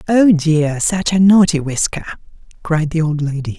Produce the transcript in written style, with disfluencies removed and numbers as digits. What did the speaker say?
"Oh dear, such a naughty Whisker!" cried the old lady.